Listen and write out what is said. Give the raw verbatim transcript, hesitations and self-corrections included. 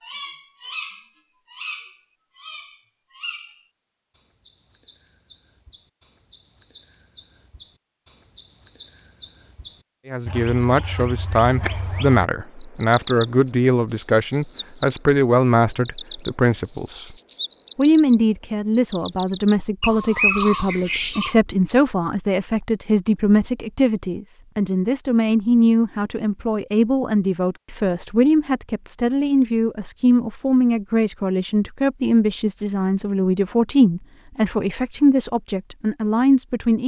He has given much of his time to the matter, and after a good deal of discussion has pretty well mastered the principles. William indeed cared little about the domestic politics of the Republic, except in so far as they affected his diplomatic activities, and in this domain he knew how to employ able and devoted. First, William had kept steadily in view a scheme of forming a great coalition to curb the ambitious designs of Louis the fourteenth, and for effecting this object an alliance between